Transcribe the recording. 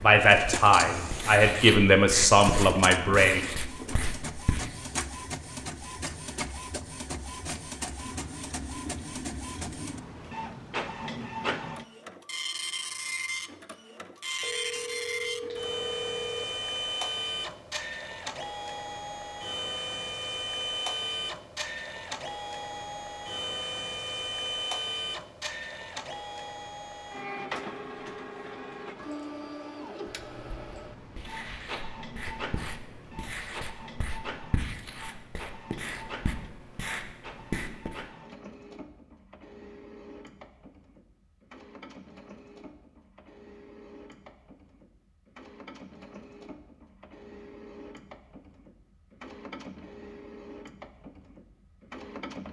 By that time, I had given them a sample of my brain.